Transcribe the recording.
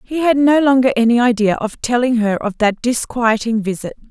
He had no longer any idea of telling her of that disquieting visit.